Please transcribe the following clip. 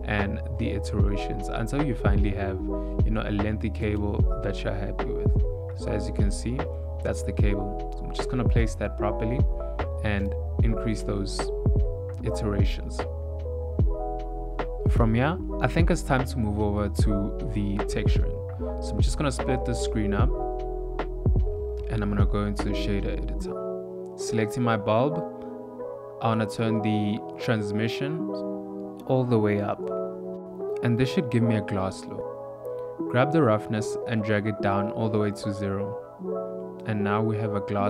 and the iterations until you finally have, you know, a lengthy cable that you're happy with. So as you can see, that's the cable. So I'm just going to place that properly and increase those iterations. From here, I think it's time to move over to the texturing. So I'm just going to split the screen up, and I'm going to go into the shader editor. Selecting my bulb, I want to turn the transmission all the way up, and this should give me a glass look. Grab the roughness and drag it down all the way to 0, and now we have a glass